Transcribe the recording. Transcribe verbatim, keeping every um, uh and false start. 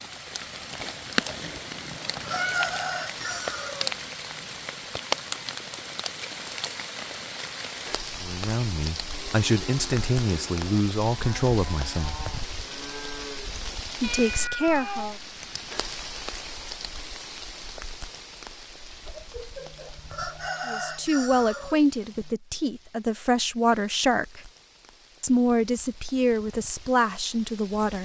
Around me, I should instantaneously lose all control of myself. He takes care, Hope. He is too well acquainted with the teeth of the freshwater shark. Once more disappear with a splash into the water.